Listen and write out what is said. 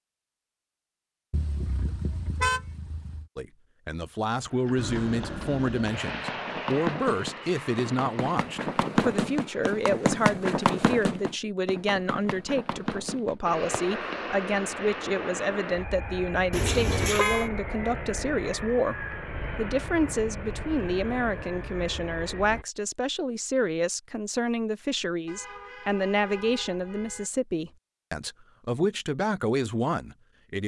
And the flask will resume its former dimensions, or burst if it is not watched. For the future, it was hardly to be feared that she would again undertake to pursue a policy against which it was evident that the United States were willing to conduct a serious war. The differences between the American commissioners waxed especially serious concerning the fisheries and the navigation of the Mississippi, of which tobacco is one.